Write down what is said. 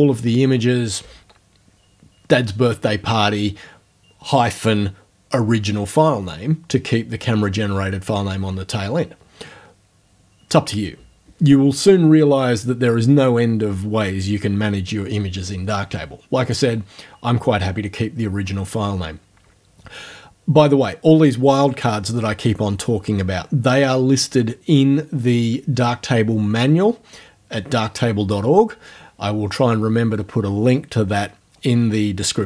all of the images, Dad's birthday party, hyphen original file name to keep the camera generated file name on the tail end. It's up to you. You will soon realize that there is no end of ways you can manage your images in Darktable. Like I said, I'm quite happy to keep the original file name. By the way, all these wildcards that I keep on talking about, they are listed in the Darktable manual at darktable.org. I will try and remember to put a link to that in the description.